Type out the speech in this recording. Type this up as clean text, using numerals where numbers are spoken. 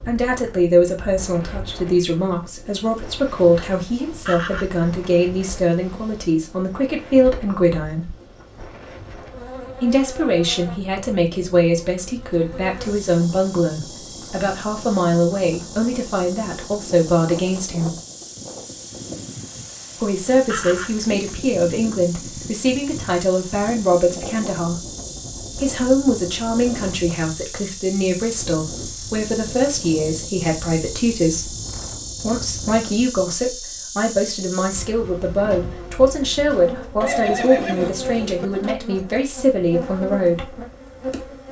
Undoubtedly there was a personal touch to these remarks, as Roberts recalled how he himself had begun to gain these sterling qualities on the cricket field and gridiron. In desperation he had to make his way as best he could back to his own bungalow, about half a mile away, only to find that also barred against him. For his services he was made a peer of England, receiving the title of Baron Roberts of Kandahar. His home was a charming country house at Clifton near Bristol, where for the first years he had private tutors. Once, like you, Gossip, I boasted of my skill with the bow. 'Twas in Sherwood, whilst I was walking with a stranger who had met me very civilly upon the road.